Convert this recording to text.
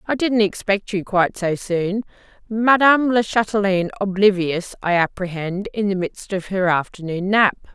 I didn't expect you quite so soon. Madame la Chatelaine oblivious, I apprehend, in the midst of her afternoon nap.